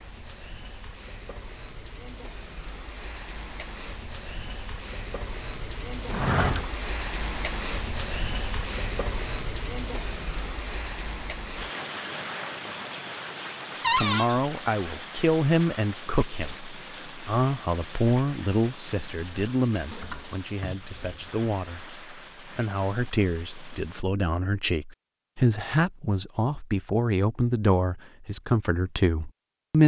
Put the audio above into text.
Tomorrow I will kill him and cook him. Ah, how the poor little sister did lament when she had to fetch the water, and how her tears did flow down her cheeks. His hat was off before he opened the door, his comforter too.